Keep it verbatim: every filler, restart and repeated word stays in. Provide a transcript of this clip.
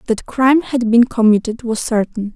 That crime had been committed was certain.